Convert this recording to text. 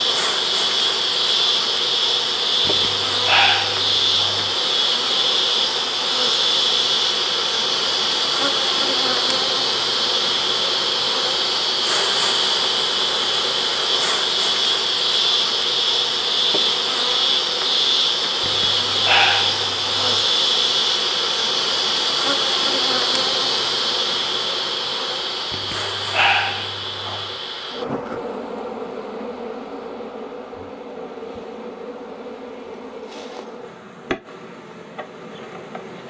(no speech)